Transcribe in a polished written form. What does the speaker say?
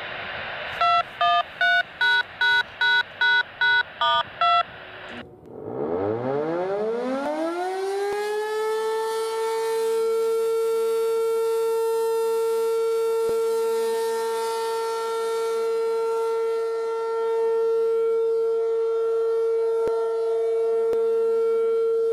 (no speech)